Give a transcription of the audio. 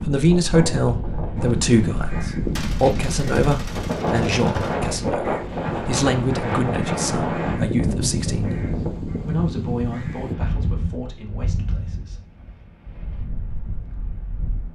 From the Venus Hotel, there were two guys, Bob Casanova and Jean Casanova, his languid and good-natured son, a youth of 16. When I was a boy, I thought battles were fought in waste places.